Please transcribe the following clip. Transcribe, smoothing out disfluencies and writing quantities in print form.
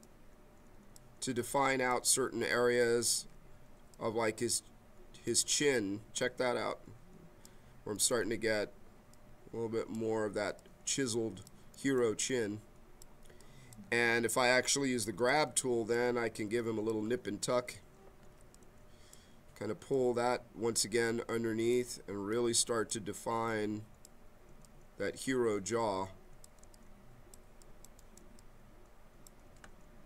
to define out certain areas of like his chin. Check that out, where I'm starting to get a little bit more of that chiseled hero chin. And if I actually use the grab tool, then I can give him a little nip and tuck, kind of pull that once again underneath and really start to define that hero jaw.